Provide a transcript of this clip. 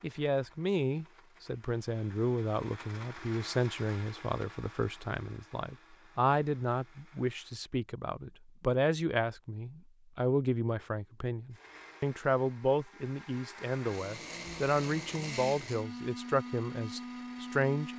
"If you ask me," said Prince Andrew, without looking up. He was censuring his father for the first time in his life. "I did not wish to speak about it, but as you ask me, I will give you my frank opinion. Having traveled both in the East and the West, that on reaching Bald Hills it struck him as strange